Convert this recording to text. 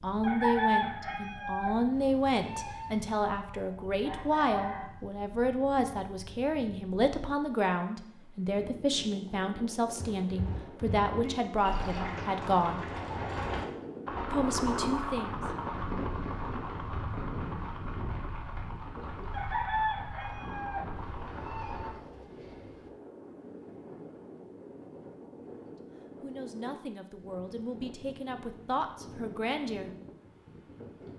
On they went, and on they went, until after a great while, whatever it was that was carrying him lit upon the ground, and there the fisherman found himself standing, for that which had brought him had gone. Promise me 2 things. Who knows nothing of the world and will be taken up with thoughts of her grandeur.